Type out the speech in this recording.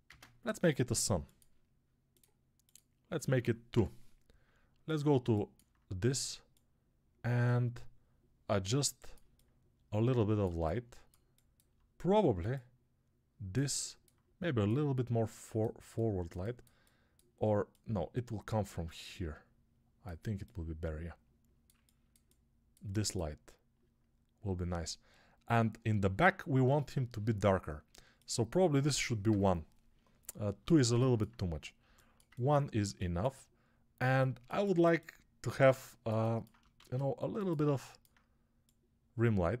Let's make it the sun. Let's make it 2. Let's go to this and adjust a little bit of light. Probably this, maybe a little bit more forward light. Or no, it will come from here. I think it will be better, yeah. This light will be nice. And in the back we want him to be darker. So probably this should be 1. 2 is a little bit too much. 1 is enough. And I would like to have, you know, a little bit of rim light.